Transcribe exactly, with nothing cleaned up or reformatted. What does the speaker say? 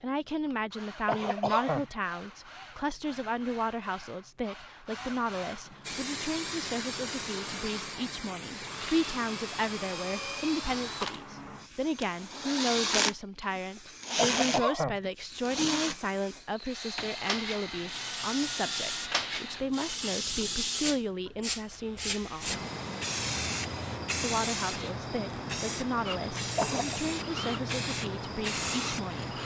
and I can imagine the founding of nautical towns, clusters of underwater households thick, like the Nautilus, would return to the surface of the sea to breathe each morning. Free towns if ever there were, independent cities. Then again, who knows whether some tyrant, who was engrossed by the extraordinary silence of her sister and Willoughby on the subject, which they must know to be peculiarly interesting to them all. The water households thick, like the Nautilus, would return to the surface of the sea to breathe each morning.